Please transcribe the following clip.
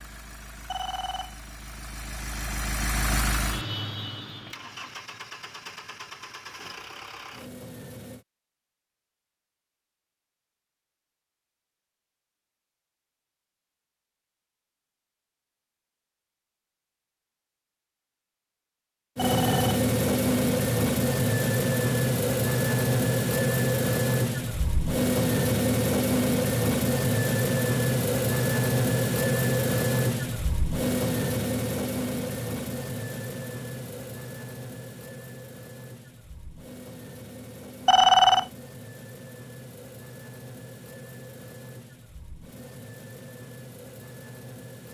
(no speech)